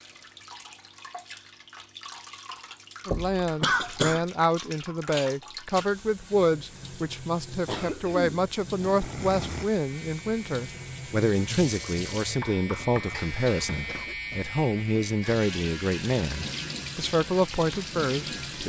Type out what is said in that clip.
The land ran out into the bay, covered with woods which must have kept away much of the northwest wind in winter. Whether intrinsically or simply in default of comparison, at home he is invariably a great man. The circle of pointed firs,